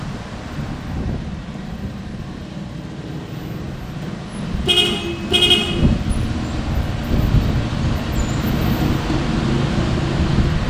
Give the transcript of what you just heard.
(no speech)